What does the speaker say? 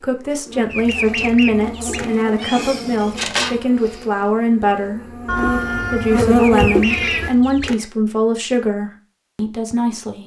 Cook this gently for 10 minutes and add a cup of milk thickened with flour and butter, the juice of a lemon, and 1 teaspoonful of sugar. It does nicely.